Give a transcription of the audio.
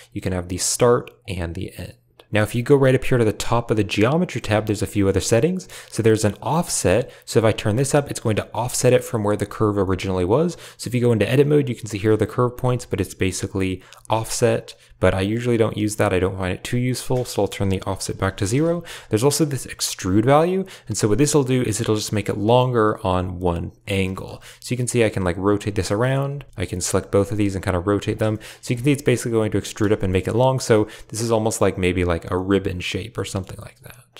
You can have the start and the end. Now if you go right up here to the top of the geometry tab, there's a few other settings. So there's an offset. So if I turn this up, it's going to offset it from where the curve originally was. So if you go into edit mode, you can see here are the curve points, but it's basically offset. But I usually don't use that. I don't find it too useful. So I'll turn the offset back to 0. There's also this extrude value. And so what this will do is it'll just make it longer on one angle. So you can see I can like rotate this around. I can select both of these and kind of rotate them. So you can see it's basically going to extrude up and make it long. So this is almost like maybe like a ribbon shape or something like that.